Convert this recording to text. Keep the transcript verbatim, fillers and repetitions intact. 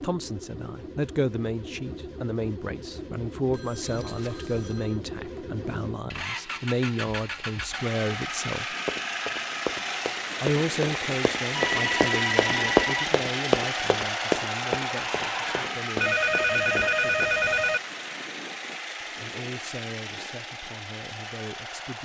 "Thompson," said I, "let go the main sheet and the main brace." Running forward myself, I let go the main tack and bowlines. The main yard came square of itself. I also encouraged them by telling them that if it lay in my power to send any vessel to set them in, I would not forbid it, and all sail was set upon her in a very expeditious